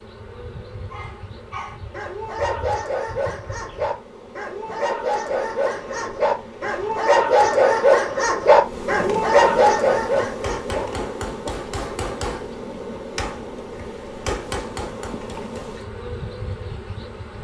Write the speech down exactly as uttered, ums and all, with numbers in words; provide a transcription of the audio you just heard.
(no speech)